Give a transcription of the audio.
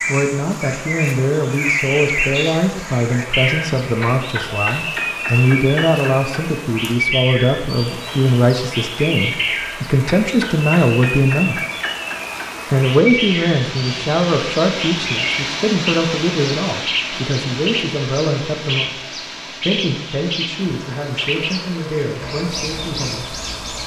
Were it not that here and there a weak soul is paralyzed by the presence of the monstrous lie, and we dare not allow sympathy to be swallowed up or even righteous disdain, a contemptuous denial would be enough. And away he ran from the shower of sharp reachings, which couldn't hurt Uncle Wiggily at all, because he raised his umbrella and kept them up, thanking the trees for having saved him from the bear, went safely home.